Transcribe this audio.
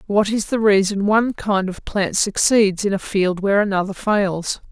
What is the reason one kind of plant succeeds in a field where another fails?